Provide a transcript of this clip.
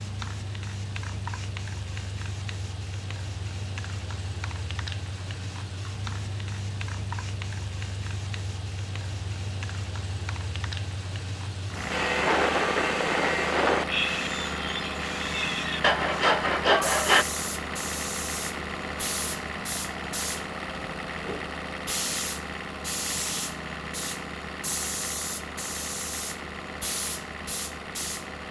(no speech)